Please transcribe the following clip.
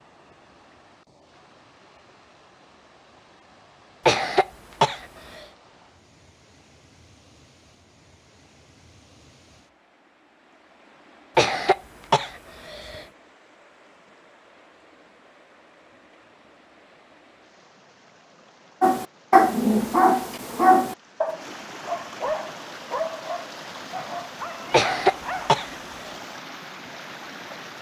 (no speech)